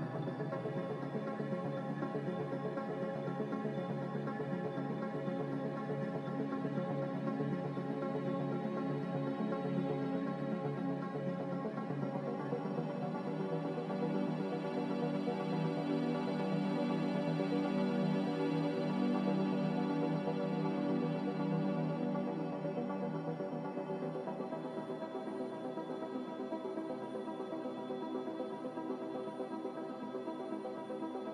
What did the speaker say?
(no speech)